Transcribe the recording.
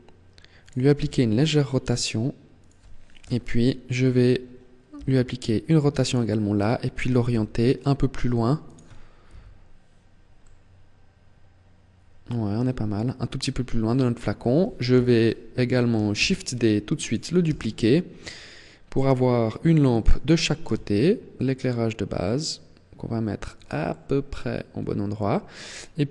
lui appliquer une légère rotation, et puis je vais lui appliquer une rotation également là, et puis l'orienter un peu plus loin. Ouais, on est pas mal, un tout petit peu plus loin de notre flacon. Je vais également Shift D tout de suite le dupliquer pour avoir une lampe de chaque côté, l'éclairage de base qu'on va mettre à peu près au bon endroit. Et